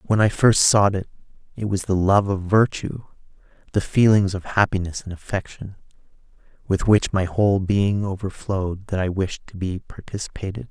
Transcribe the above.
When I first sought it, it was the love of virtue, the feelings of happiness and affection, with which my whole being overflowed, that I wished to be participated.